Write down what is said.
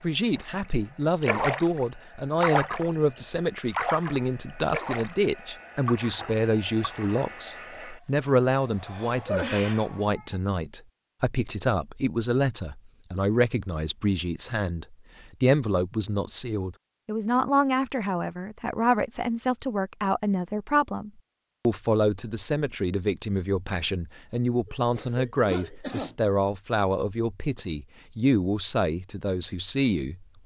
Brigitte, happy, loving, adored, and I in a corner of the cemetery crumbling into dust in a ditch. And would you spare those useful locks? Never allow them to whiten if they are not white tonight. I picked it up. It was a letter, and I recognized Brigitte's hand. The envelope was not sealed. It was not long after, however, that Robert set himself to work out another problem. You will follow to the cemetery the victim of your passion, and you will plant on her grave the sterile flower of your pity. You will say to those who see you,